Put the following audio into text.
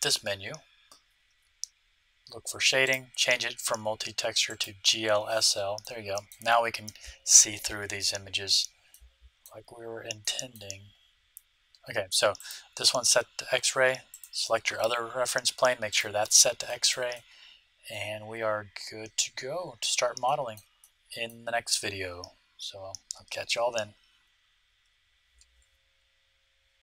this menu, look for shading, change it from multi-texture to GLSL. There you go. Now we can see through these images like we were intending. Okay, so this one's set to X-ray. Select your other reference plane, make sure that's set to X-ray, and we are good to go to start modeling in the next video. So I'll catch y'all then.